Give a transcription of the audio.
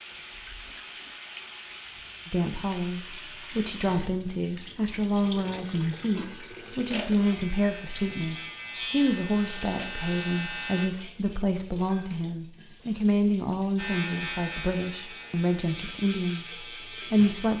Damp hollows, which you drop into after long rides in the heat, which is beyond compare for sweetness. He was a horseback, behaving as if the place belonged to him, and commanding all and sundry to fight the British and Red Jacket's Indians, and slept